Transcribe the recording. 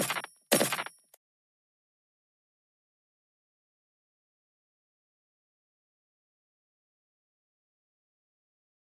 (no speech)